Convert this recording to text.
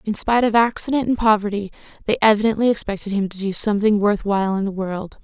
In spite of accident and poverty, they evidently expected him to do something worthwhile in the world.